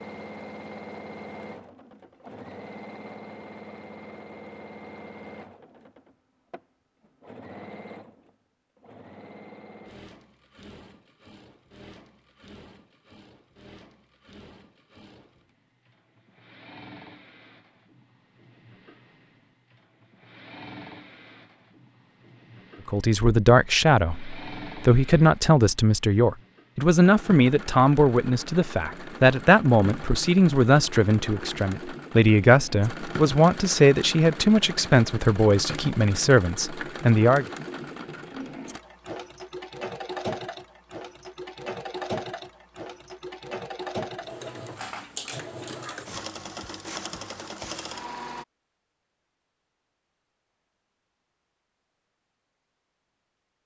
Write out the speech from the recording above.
Difficulties were the dark shadow, though he could not tell this to Mr. York. It was enough for me that Tom bore witness to the fact that at that moment proceedings were thus driven to extremity. Lady Augusta was wont to say that she had too much expense with her boys to keep many servants, and the argument